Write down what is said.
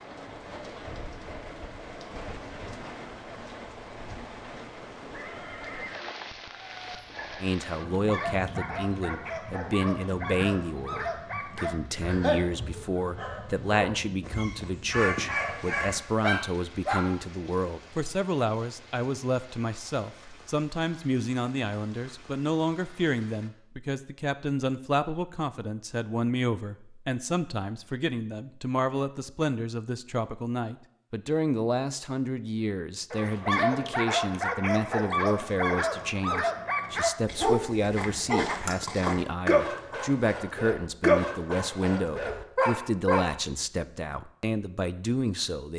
And how loyal Catholic England had been in obeying the order, given 10 years before that Latin should become to the Church what Esperanto was becoming to the world. For several hours I was left to myself, sometimes musing on the islanders, but no longer fearing them, because the captain's unflappable confidence had won me over, and sometimes forgetting them to marvel at the splendors of this tropical night. But during the last 100 years, there had been indications that the method of warfare was to change. She stepped swiftly out of her seat, passed down the aisle, drew back the curtains beneath the west window, lifted the latch and stepped out. And by doing so, they